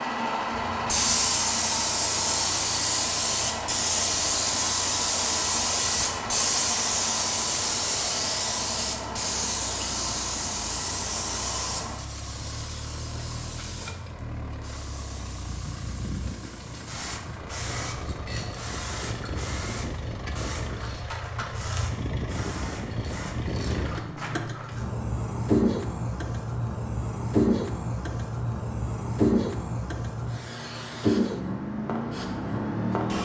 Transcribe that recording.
(no speech)